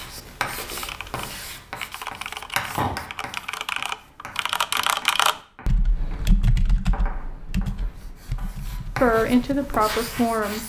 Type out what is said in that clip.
Into the proper form.